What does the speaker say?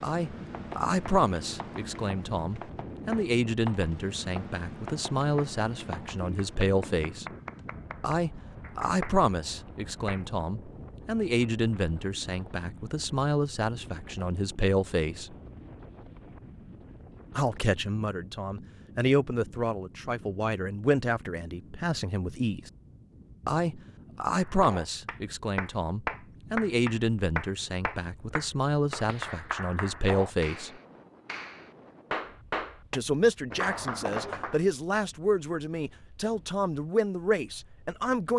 I promise, exclaimed Tom, and the aged inventor sank back with a smile of satisfaction on his pale face. I promise, exclaimed Tom, and the aged inventor sank back with a smile of satisfaction on his pale face. I'll catch him, muttered Tom, and he opened the throttle a trifle wider and went after Andy, passing him with ease. I promise, exclaimed Tom, and the aged inventor sank back with a smile of satisfaction on his pale face. So Mr. Jackson says that his last words were to me, "Tell Tom to win the race, and I'm going